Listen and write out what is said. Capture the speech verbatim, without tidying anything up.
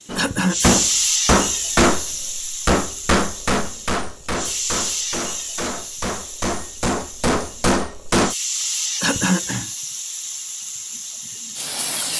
(no speech)